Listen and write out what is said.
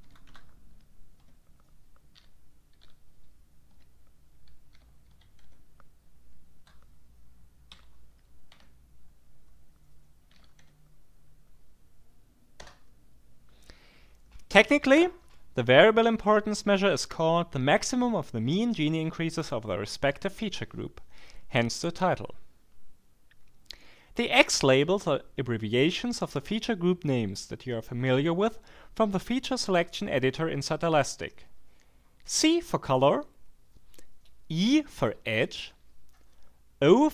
Technically, the variable importance measure is called the maximum of the mean Gini increases of the respective feature group, hence the title. The X labels are abbreviations of the feature group names that you are familiar with from the feature selection editor inside Elastic. C for color, E for edge, O